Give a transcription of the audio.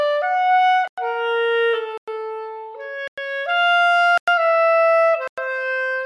(no speech)